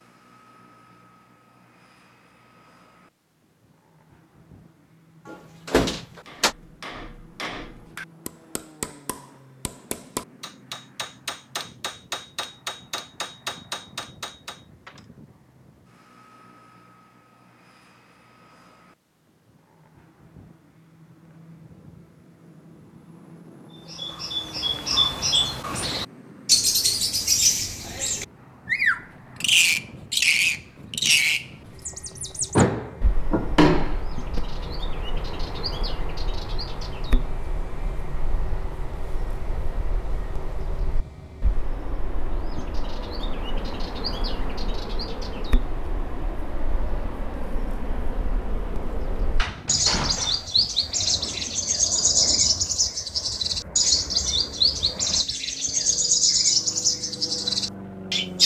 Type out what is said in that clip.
(no speech)